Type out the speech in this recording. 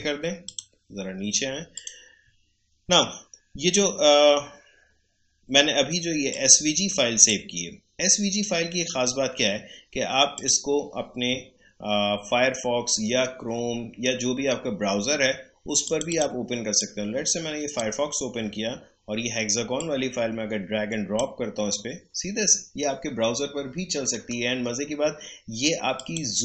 कर दें, ज़रा नीचे आए ना। ये जो मैंने अभी जो ये SVG फाइल सेव की है, SVG फाइल की एक ख़ास बात क्या है कि आप इसको अपने फायरफॉक्स या क्रोम या जो भी आपका ब्राउज़र है उस पर भी आप ओपन कर सकते हैं। लेट्स से मैंने ये फायरफॉक्स ओपन किया और ये हेक्सागोन वाली फाइल में अगर ड्रैग एंड ड्रॉप करता हूँ इस पर, सीधे ये आपके ब्राउज़र पर भी चल सकती है। एंड मज़े की बात, ये आपकी